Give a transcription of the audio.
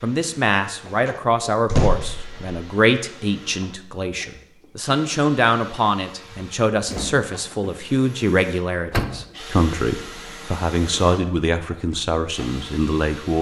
From this mass, right across our course, ran a great ancient glacier. The sun shone down upon it and showed us a surface full of huge irregularities. Country for having sided with the African Saracens in the late war.